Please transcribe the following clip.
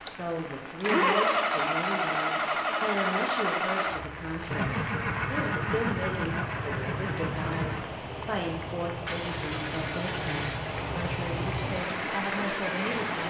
So the 3 years to one day, and unless you refer to the contract, they were still making up for the big divides by enforced agents of their case. Contrary to which, I have no further need.